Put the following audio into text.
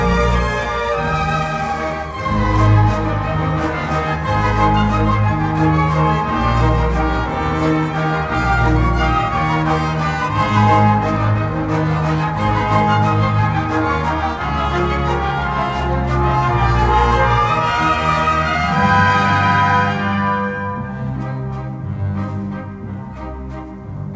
(no speech)